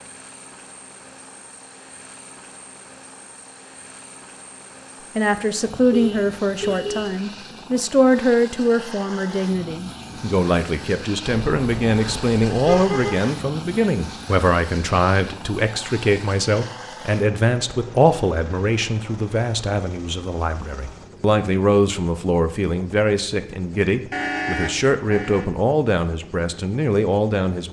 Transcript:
and after secluding her for a short time, restored her to her former dignity. Golightly kept his temper and began explaining all over again from the beginning. However, I contrived to extricate myself and advanced with awful admiration through the vast avenues of the library. Golightly rose from the floor feeling very sick and giddy, with his shirt ripped open all down his breast and nearly all down his